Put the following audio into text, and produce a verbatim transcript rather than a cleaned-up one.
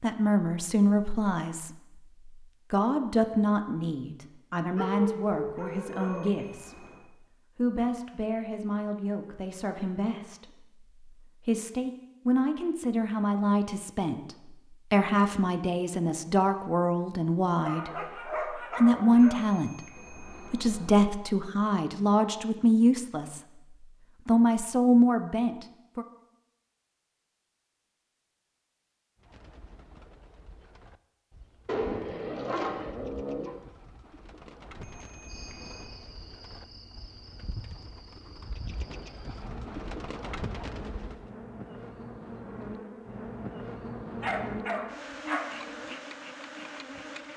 That murmur soon replies, God doth not need either man's work or his own gifts. Who best bear his mild yoke, they serve him best. His state, when I consider how my light is spent, ere half my days in this dark world and wide, and that one talent, which is death to hide, lodged with me useless, though my soul more bent for...